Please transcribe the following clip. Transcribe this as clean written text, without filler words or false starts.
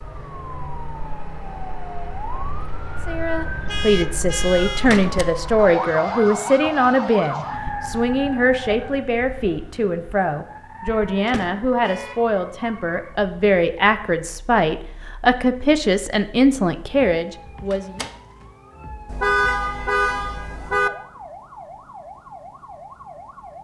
Sarah, pleaded Cicely, turning to the Story Girl, who was sitting on a bin, swinging her shapely bare feet to and fro. Georgiana, who had a spoiled temper, a very acrid spite, a capricious and insolent carriage, was